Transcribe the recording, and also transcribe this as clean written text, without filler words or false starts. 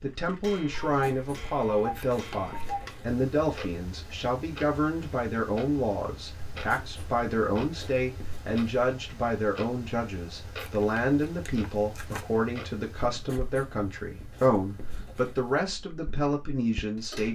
the temple and shrine of Apollo at Delphi, and the Delphians shall be governed by their own laws, taxed by their own state, and judged by their own judges, the land and the people, according to the custom of their country. But the rest of the Peloponnesians stayed